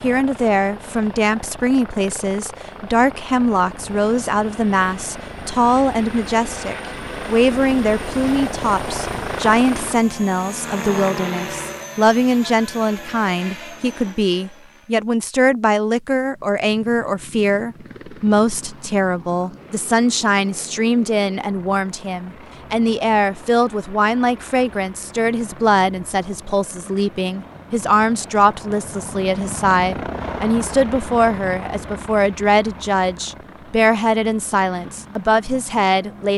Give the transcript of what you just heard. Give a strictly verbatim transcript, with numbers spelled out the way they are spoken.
Here and there, from damp, springy places, dark hemlocks rose out of the mass, tall and majestic, wavering their plumy tops, giant sentinels of the wilderness. Loving and gentle and kind, he could be, yet when stirred by liquor or anger or fear, most terrible. The sunshine streamed in and warmed him, and the air, filled with wine-like fragrance, stirred his blood and set his pulses leaping. His arms dropped listlessly at his side, and he stood before her as before a dread judge, bareheaded and silent. Above his head lay